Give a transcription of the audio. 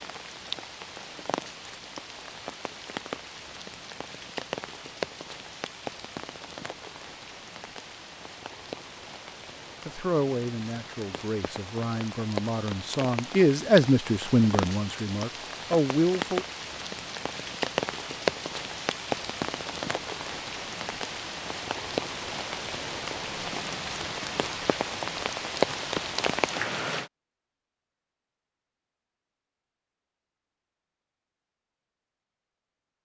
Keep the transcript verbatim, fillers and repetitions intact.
To throw away the natural grace of rhyme from a modern song is, as Mister Swinburne once remarked, a willful